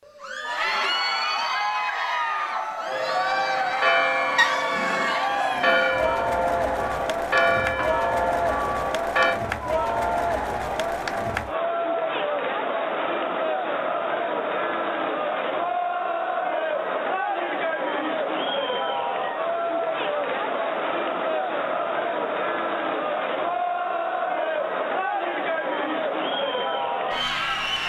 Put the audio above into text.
(no speech)